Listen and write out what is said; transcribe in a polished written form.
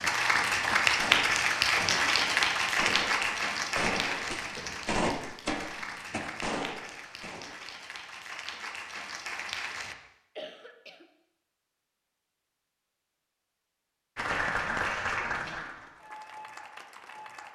(no speech)